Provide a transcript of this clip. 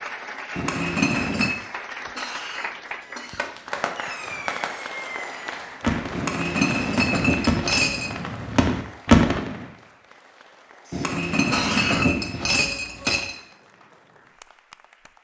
(no speech)